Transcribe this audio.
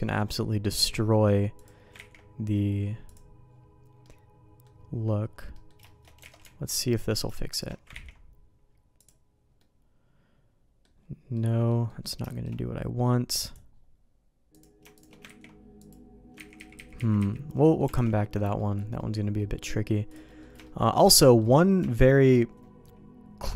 Can absolutely destroy the look. Let's see if this will fix it. No, it's not going to do what I want. We'll come back to that one. That one's going to be a bit tricky. Also, one very